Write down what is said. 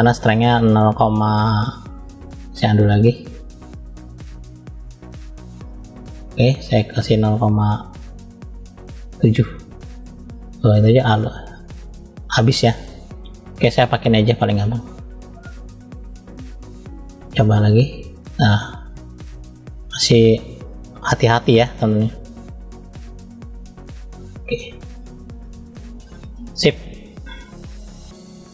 karena strength-nya 0, saya undo lagi. Oke, saya kasih 0,7. Oh, itu aja habis ya. Oke, saya pakai aja paling gampang. Coba lagi. Nah, masih hati-hati ya teman-teman. Oke, sip.